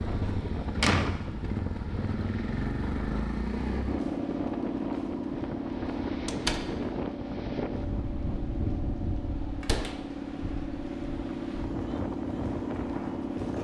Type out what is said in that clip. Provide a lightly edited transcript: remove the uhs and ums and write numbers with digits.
(no speech)